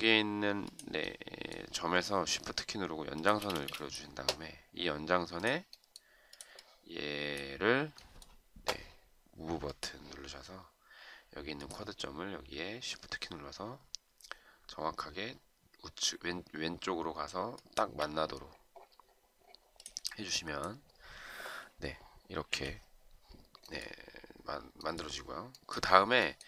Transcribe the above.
여기에 있는 점에서 Shift 키 누르고 연장선을 그려주신 다음에 이 연장선에 얘를 무브 버튼 누르셔서 여기 있는 쿼드점을 여기에 Shift 키 눌러서 정확하게 우측 왼쪽으로 가서 딱 만나도록 해주시면 이렇게 만들어지고요. 그 다음에